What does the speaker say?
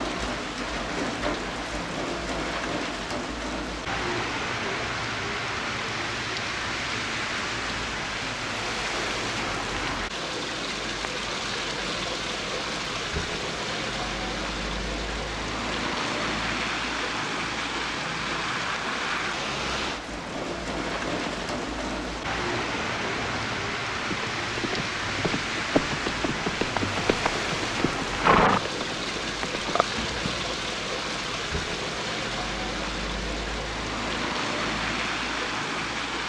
(no speech)